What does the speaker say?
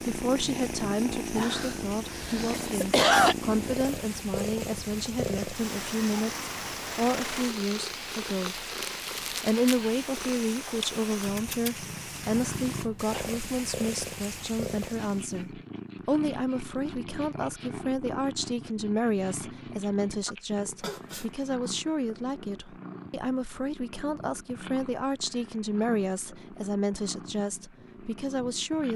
Before she had time to finish the thought, he walked in, confident and smiling as when she had left him a few minutes or a few years ago. And in the wave of relief which overwhelmed her, Annesley forgot Ruthven Smith's question and her answer. "Only I'm afraid we can't ask your friend the Archdeacon to marry us, as I meant to suggest, because I was sure you'd like it. I'm afraid we can't ask your friend the Archdeacon to marry us, as I meant to suggest, because I was sure you